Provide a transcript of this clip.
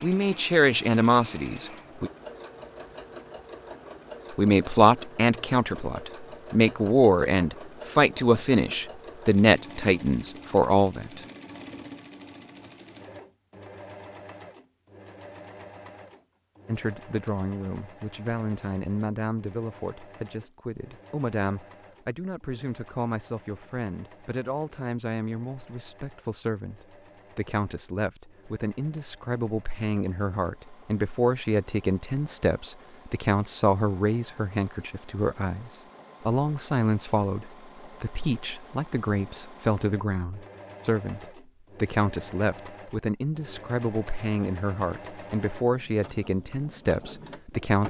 We may cherish animosities. We may plot and counterplot, make war and fight to a finish. The net tightens for all that. Entered the drawing room, which Valentine and Madame de Villefort had just quitted. "Oh, madame, I do not presume to call myself your friend, but at all times I am your most respectful servant." The Countess left with an indescribable pang in her heart, and before she had taken 10 steps, the Count saw her raise her handkerchief to her eyes. A long silence followed. The peach, like the grapes, fell to the ground. Servant. The Countess left with an indescribable pang in her heart, and before she had taken 10 steps, the Count